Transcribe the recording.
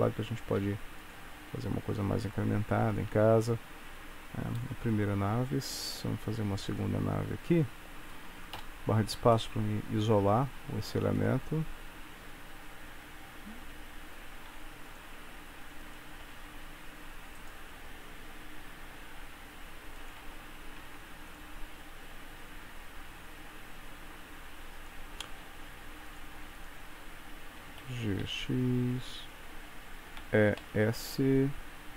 Claro que a gente pode fazer uma coisa mais incrementada em casa. A primeira nave, vamos fazer uma segunda nave aqui. Barra de espaço para isolar esse elemento. GX ES